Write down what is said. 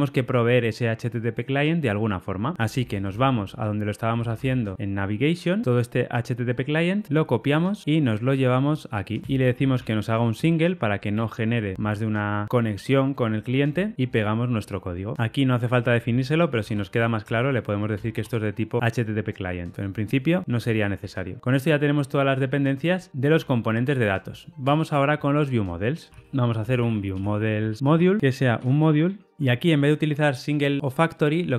tenemos que proveer ese HTTP client de alguna forma. Así que nos vamos a donde lo estábamos haciendo en Navigation, todo este HTTP client lo copiamos y nos lo llevamos aquí y le decimos que nos haga un single para que no genere más de una conexión con el cliente y pegamos nuestro código. Aquí no hace falta definírselo, pero si nos queda más claro le podemos decir que esto es de tipo HTTP client, pero en principio no sería necesario. Con esto ya tenemos todas las dependencias de los componentes de datos. Vamos ahora con los view models. Vamos a hacer un view models module que sea un module. Y aquí en vez de utilizar single o factory lo